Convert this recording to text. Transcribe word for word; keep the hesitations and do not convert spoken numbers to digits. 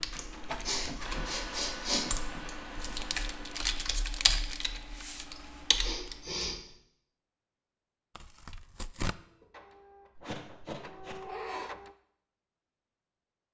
(no speech)